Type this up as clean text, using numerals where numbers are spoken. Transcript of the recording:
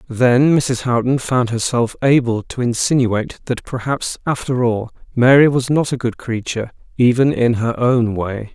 Then Mrs. Houghton found herself able to insinuate that perhaps, after all, Mary was not a good creature, even in her own way.